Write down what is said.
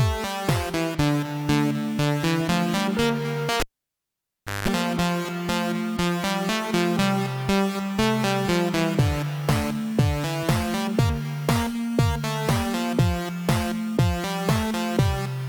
(no speech)